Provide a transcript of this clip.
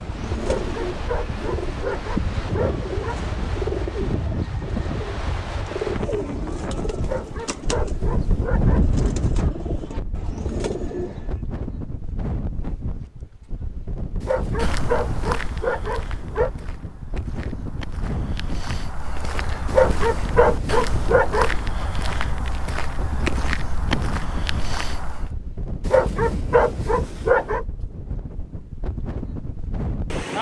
(no speech)